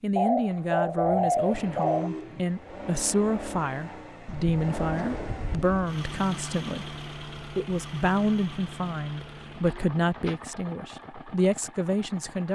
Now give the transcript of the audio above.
In the Indian god Varuna's ocean home, an Asura fire, demon fire, burned constantly. It was bound and confined, but could not be extinguished. The excavations conducted